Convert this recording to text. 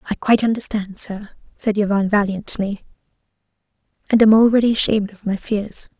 "I quite understand, sir," said Yvonne valiantly, "and am already ashamed of my fears.